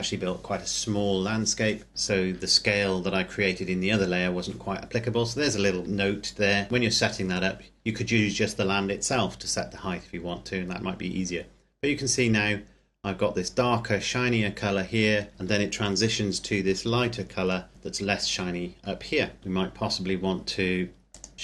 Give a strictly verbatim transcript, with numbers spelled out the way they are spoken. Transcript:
actually built quite a small landscape, so the scale that I created in the other layer wasn't quite applicable. So there's a little note there. When you're setting that up, you could use just the land itself to set the height if you want to, and that might be easier. But you can see now I've got this darker, shinier colour here, and then it transitions to this lighter colour that's less shiny up here. We might possibly want to